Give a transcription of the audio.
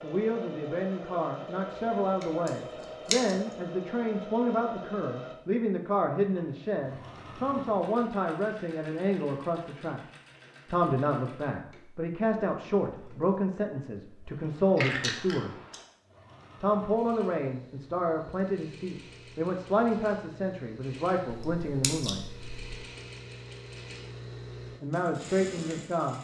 the wheels of the abandoned car knocked several out of the way. Then, as the train swung about the curve, leaving the car hidden in the shed, Tom saw one tie resting at an angle across the track. Tom did not look back, but he cast out short, broken sentences to console his pursuer. Tom pulled on the reins, and Starr planted his feet. They went sliding past the sentry with his rifle glinting in the moonlight, and mounted straight into the sky.